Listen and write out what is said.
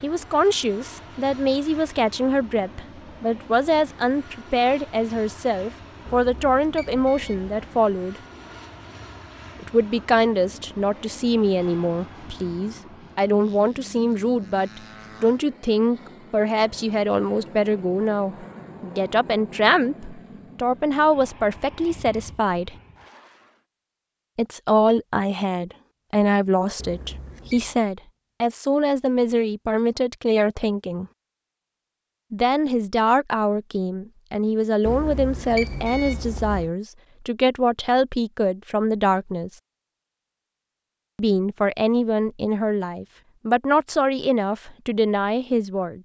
He was conscious that Maisie was catching her breath, but was as unprepared as herself for the torrent of emotion that followed. "It would be kindest not to see me anymore, please. I don't want to seem rude, but don't you think perhaps you had almost better go now?" Get up and tramp? Torpenhow was perfectly satisfied. "It's all I had, and I've lost it," he said, as soon as the misery permitted clear thinking. Then his dark hour came, and he was alone with himself and his desires to get what help he could from the darkness. Been for anyone in her life, but not sorry enough to deny his word.